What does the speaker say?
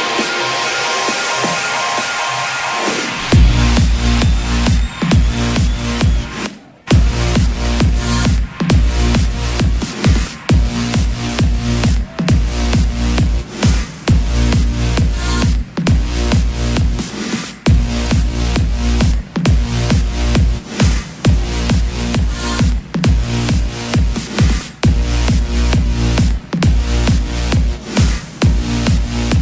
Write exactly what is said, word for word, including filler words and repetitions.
(no speech)